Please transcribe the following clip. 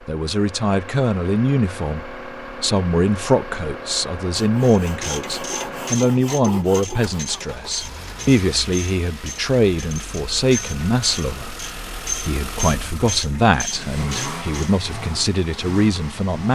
There was a retired colonel in uniform. Some were in frock coats, others in morning coats, and only one wore a peasant's dress. Previously he had betrayed and forsaken Maslova. He had quite forgotten that, and he would not have considered it a reason for not